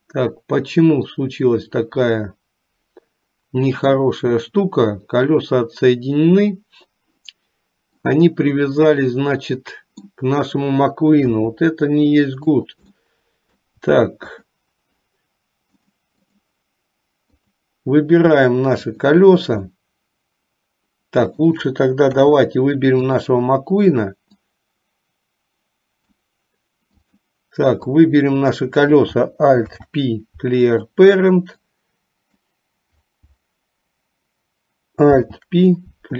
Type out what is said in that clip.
Так, почему случилась такая нехорошая штука? Колеса отсоединены. Они привязались, значит, к нашему Маквину. Вот это не есть гуд. Так. Выбираем наши колеса. Так, лучше тогда давайте выберем нашего Маквина. Так, выберем наши колеса Alt-P Clear Parent. Alt-P